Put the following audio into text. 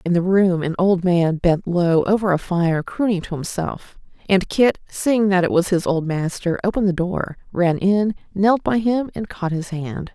In the room, an old man bent low over a fire, crooning to himself. And Kit, seeing that it was his old master, opened the door, ran in, knelt by him, and caught his hand.